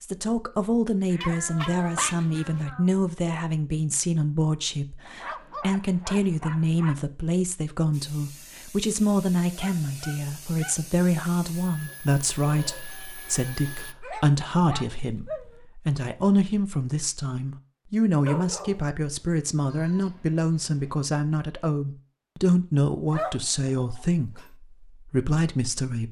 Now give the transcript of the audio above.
It's the talk of all the neighbors, and there are some even that know of their having been seen on board ship, and can tell you the name of the place they've gone to, which is more than I can, my dear, for it's a very hard one. That's right, said Dick, and hearty of him, and I honour him from this time. You know you must keep up your spirits, mother, and not be lonesome because I'm not at home. Don't know what to say or think, replied Mr. Ape.